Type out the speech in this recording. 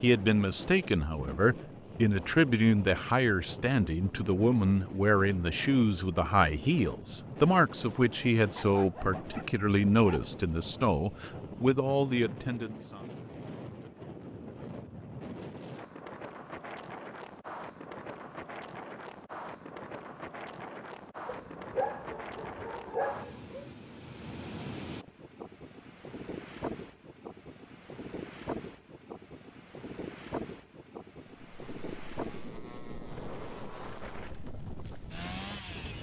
He had been mistaken, however, in attributing the higher standing to the woman wearing the shoes with the high heels, the marks of which he had so particularly noticed in the snow, with all the attendants on.